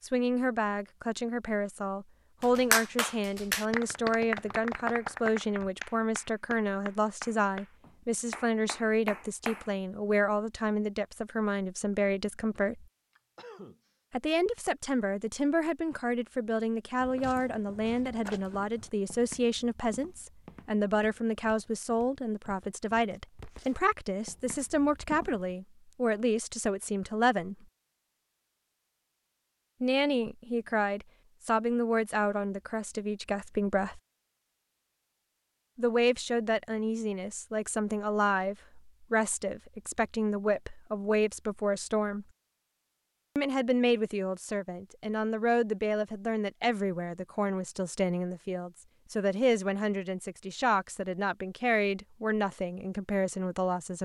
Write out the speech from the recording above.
swinging her bag, clutching her parasol, holding Archer's hand and telling the story of the gunpowder explosion in which poor Mr. Curnow had lost his eye, Mrs. Flanders hurried up the steep lane, aware all the time in the depths of her mind of some buried discomfort. At the end of September, the timber had been carted for building the cattle yard on the land that had been allotted to the Association of Peasants, and the butter from the cows was sold and the profits divided. In practice, the system worked capitally, or at least so it seemed to Levin. "Nanny," he cried, sobbing the words out on the crest of each gasping breath. The waves showed that uneasiness, like something alive, restive, expecting the whip of waves before a storm. Agreement had been made with the old servant, and on the road the bailiff had learned that everywhere the corn was still standing in the fields, so that his 160 shocks that had not been carried were nothing in comparison with the losses of